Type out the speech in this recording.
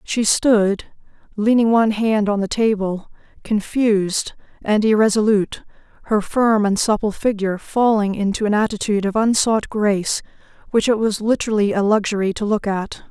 She stood, leaning one hand on the table, confused and irresolute, her firm and supple figure falling into an attitude of unsought grace, which it was literally a luxury to look at.